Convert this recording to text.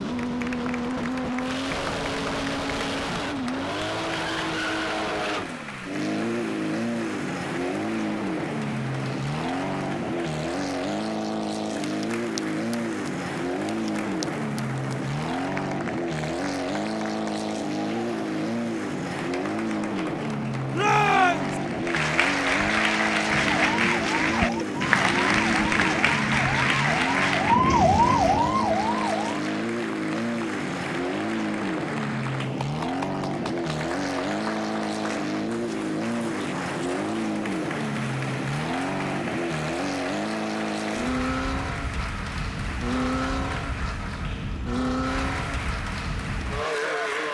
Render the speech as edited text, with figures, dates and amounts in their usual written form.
(no speech)